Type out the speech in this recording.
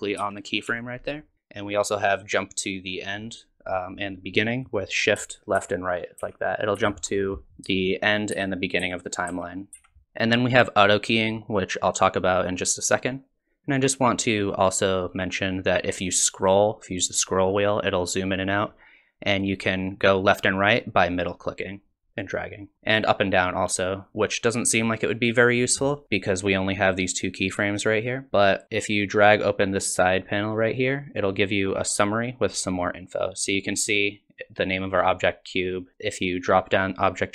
directly on the keyframe right there. And we also have jump to the end and the beginning with shift left and right like that. It'll jump to the end and the beginning of the timeline. And then we have auto keying, which I'll talk about in just a second. And I just want to also mention that if you use the scroll wheel, it'll zoom in and out, and you can go left and right by middle clicking and dragging, and up and down also, which doesn't seem like it would be very useful because we only have these 2 keyframes right here. But if you drag open this side panel right here, it'll give you a summary with some more info. So you can see the name of our object cube. If you drop down object